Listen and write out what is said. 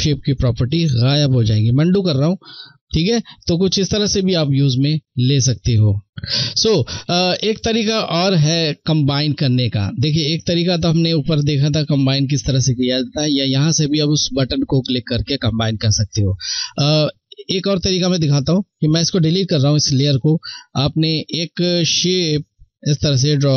Shape की property गायब हो जाएगी। मैं अनडू कर रहा हूँ, ठीक है। तो कुछ इस तरह से भी आप यूज में ले सकते हो। एक तरीका और है कंबाइन करने का। देखिए, एक तरीका तो हमने ऊपर देखा था कंबाइन किस तरह से किया जाता है, या यहाँ से भी आप उस बटन को क्लिक करके कंबाइन कर सकते हो। एक और तरीका मैं दिखाता हूँ कि मैं इसको डिलीट कर रहा हूँ, इस लेयर को। आपने एक शेप इस तरह से ड्रॉ